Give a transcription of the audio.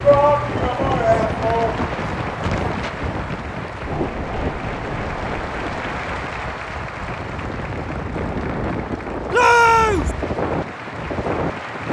(no speech)